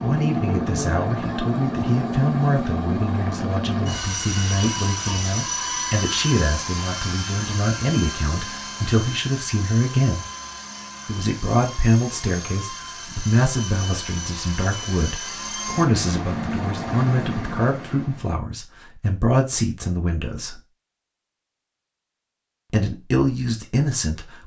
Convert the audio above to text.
One evening at this hour he told me that he had found Martha waiting in his lodging on the preceding night when he came out, and that she had asked him not to leave London on any account until he should have seen her again. It was a broad panelled staircase with massive balustrades of some dark wood, cornices above the doors ornamented with carved fruit and flowers, and broad seats in the windows. And an ill-used innocent